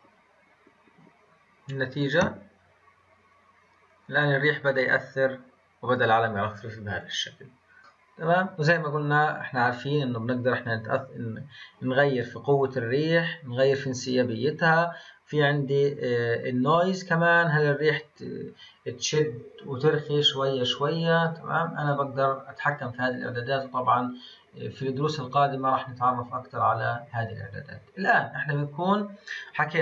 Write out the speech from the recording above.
النتيجة الآن الريح بدأ يأثر وبدأ العلم يرفرف بهذا الشكل. تمام. وزي ما قلنا احنا عارفين انه بنقدر احنا نغير في قوة الريح، نغير في انسيابيتها. في عندي النويز كمان، هل الريح تشد وترخي شوية شوية. تمام. انا بقدر اتحكم في هذه الاعدادات، وطبعا في الدروس القادمة راح نتعرف اكثر على هذه الاعدادات. الان احنا بنكون حكينا